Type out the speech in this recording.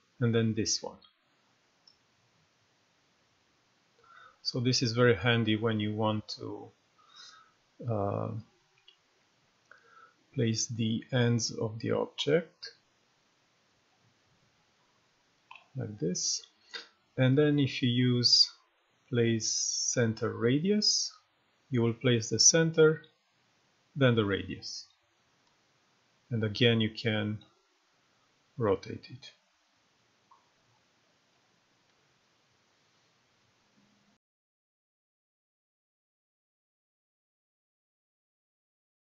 and then this one. So this is very handy when you want to place the ends of the object like this. And then if you use place center radius, you will place the center, then the radius. And again, you can rotate it.